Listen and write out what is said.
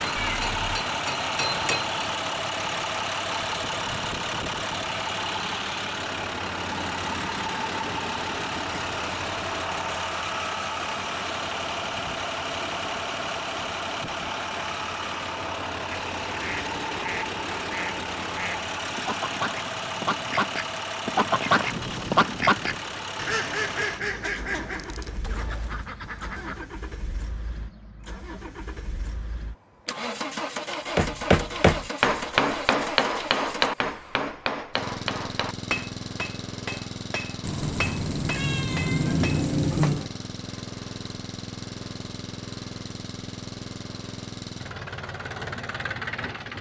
(no speech)